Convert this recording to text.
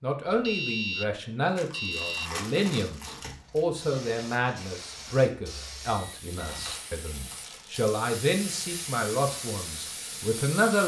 Not only the rationality of millenniums, also their madness breaketh out in us. Heaven, shall I then seek my lost ones with another